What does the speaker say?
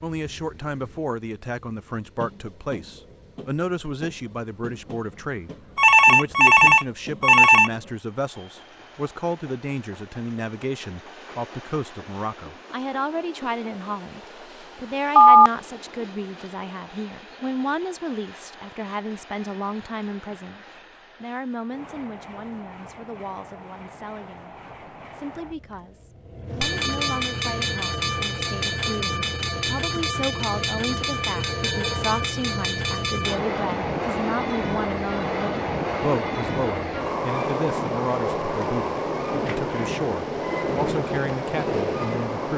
Only a short time before the attack on the French bark took place, a notice was issued by the British Board of Trade, in which the attention of ship owners and masters of vessels was called to the dangers attending navigation off the coast of Morocco. I had already tried it in Holland, but there I had not such good reeds as I had here. When one is released after having spent a long time in prison, there are moments in which one yearns for the walls of one's cell again, simply because one is no longer quite at home in a state of freedom, probably so-called owing to the fact that the exhausting hunt after daily bread does not leave one alone in the world. The boat was lowered, and into this the marauders put their booty, and took it ashore, also carrying the captain and one of the crew.